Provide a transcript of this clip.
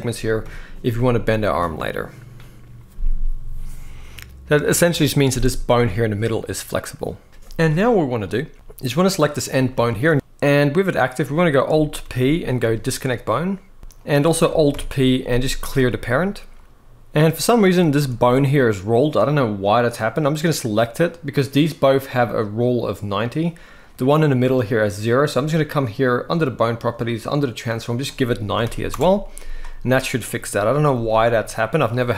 here if you want to bend our arm later. That essentially just means that this bone here in the middle is flexible. And now what we want to do is we want to select this end bone here, and with it active, we want to go Alt P and go disconnect bone, and also Alt P and just clear the parent. And for some reason this bone here is rolled. I don't know why that's happened. I'm just going to select it because these both have a roll of 90. The one in the middle here has 0, so I'm just going to come here under the bone properties, under the transform, just give it 90 as well. And that should fix that. I don't know why that's happened. I've never